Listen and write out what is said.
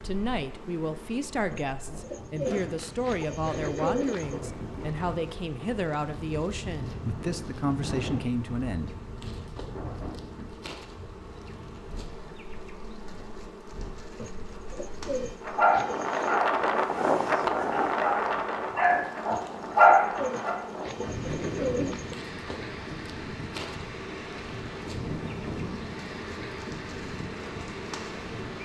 Tonight, we will feast our guests and hear the story of all their wanderings and how they came hither out of the ocean. With this, the conversation came to an end.